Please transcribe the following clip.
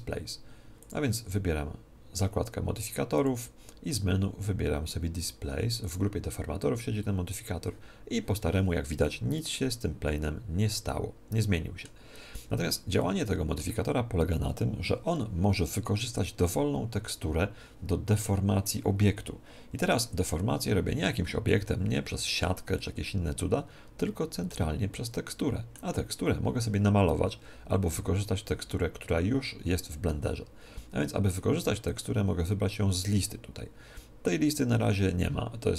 Place. A więc wybieram zakładkę modyfikatorów i z menu wybieram sobie Displays. W grupie deformatorów siedzi ten modyfikator i po staremu, jak widać, nic się z tym plane'em nie stało, nie zmienił się. Natomiast działanie tego modyfikatora polega na tym, że on może wykorzystać dowolną teksturę do deformacji obiektu. I teraz deformację robię nie jakimś obiektem, nie przez siatkę czy jakieś inne cuda, tylko centralnie przez teksturę. A teksturę mogę sobie namalować albo wykorzystać teksturę, która już jest w Blenderze. A więc, aby wykorzystać teksturę, mogę wybrać ją z listy tutaj. Tej listy na razie nie ma, to